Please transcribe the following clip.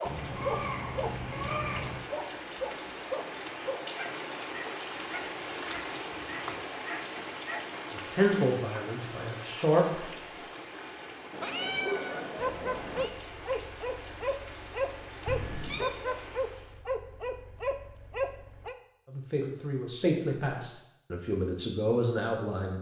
Tenfold Violence by Sharp. Fatal 3 was safely passed a few minutes ago as an outline.